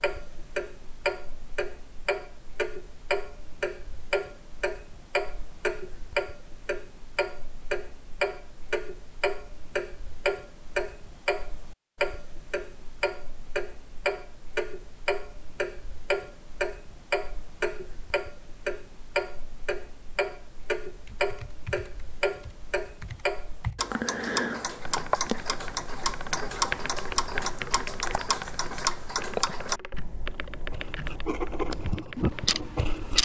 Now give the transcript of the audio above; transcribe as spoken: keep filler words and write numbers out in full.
(no speech)